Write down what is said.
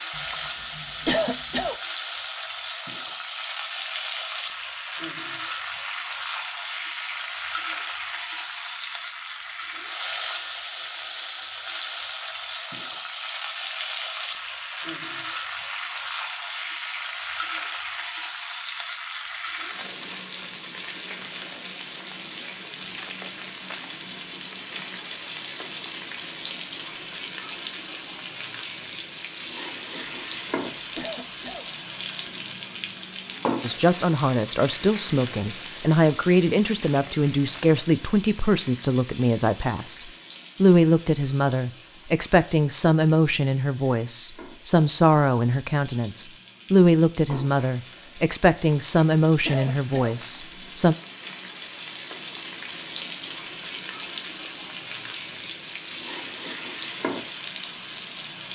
Just unharnessed are still smoking, and I have created interest enough to induce scarcely 20 persons to look at me as I passed. Louis looked at his mother, expecting some emotion in her voice, some sorrow in her countenance. Louis looked at his mother, expecting some emotion in her voice, some...